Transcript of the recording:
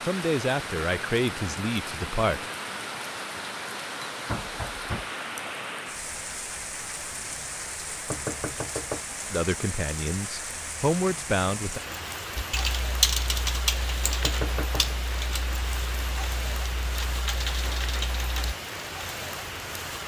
Some days after, I craved his leave to depart. The other companions, homewards bound with